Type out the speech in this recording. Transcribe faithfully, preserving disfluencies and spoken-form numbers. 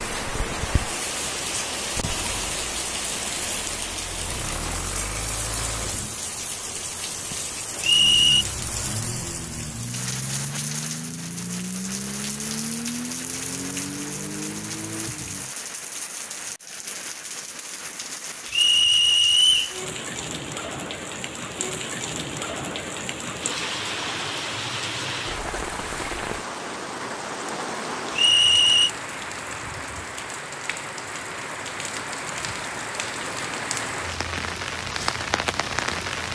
(no speech)